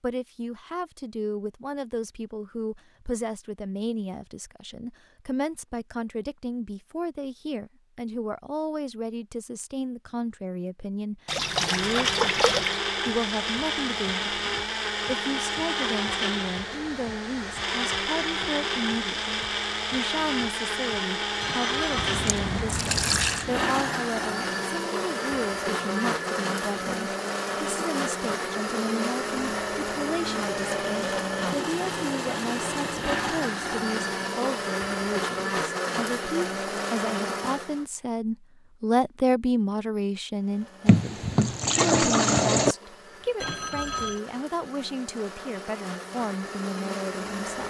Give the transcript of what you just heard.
But if you have to do with one of those people who, possessed with a mania of discussion, commence by contradicting before they hear, and who are always ready to sustain the contrary opinion, you will have nothing to gain. If you strike against anyone in the least, ask pardon for it immediately. You shall necessarily have little to say on this one. There are, however, some little rules which are not to be neglected. This is a mistake, gentlemen American, with relation to discipline. It reveals to me that my sex prefers to these vulgar religions. I repeat, as I have often said, let there be moderation in everything. Give it frankly, and without wishing to appear better informed than the narrator himself.